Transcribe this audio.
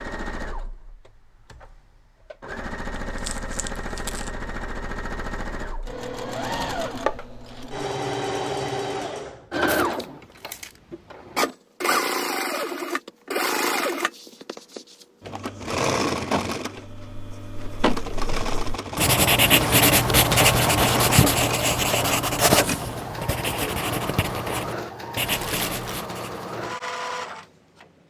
(no speech)